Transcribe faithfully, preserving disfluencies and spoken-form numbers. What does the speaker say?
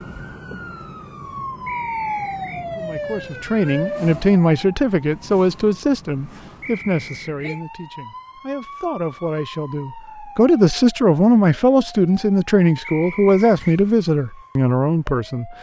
My course of training and obtained my certificate so as to assist him, if necessary, in the teaching. I have thought of what I shall do. Go to the sister of one of my fellow students in the training school who has asked me to visit her. On her own person.